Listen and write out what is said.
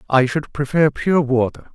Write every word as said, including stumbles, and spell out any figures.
I should prefer pure water.